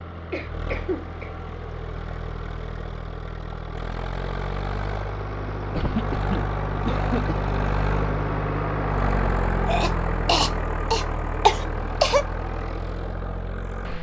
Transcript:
(no speech)